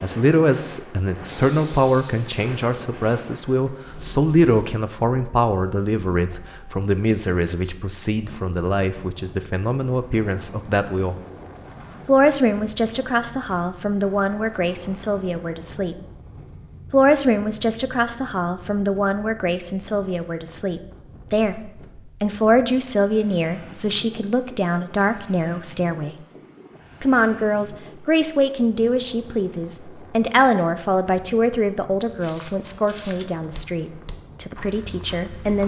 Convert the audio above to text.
As little as an external power can change or suppress this will, so little can a foreign power deliver it from the miseries which proceed from the life which is the phenomenal appearance of that will. Flora's room was just across the hall from the one where Grace and Sylvia were to sleep. Flora's room was just across the hall from the one where Grace and Sylvia were to sleep. There. And Flora drew Sylvia near so she could look down a dark, narrow stairway. Come on, girls. Grace Waite can do as she pleases. And Eleanor, followed by 2 or 3 of the older girls, went scornfully down the street to the pretty teacher, and then